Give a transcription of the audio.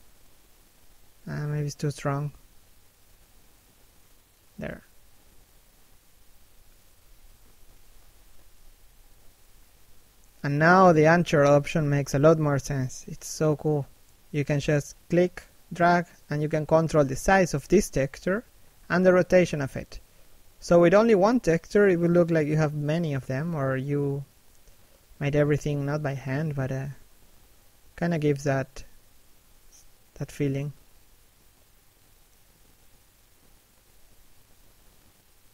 Maybe it's too strong. There. And now the anchor option makes a lot more sense. It's so cool. You can just click, drag, and you can control the size of this texture and the rotation of it. So with only one texture, it will look like you have many of them, or you made everything not by hand, but kind of gives that feeling.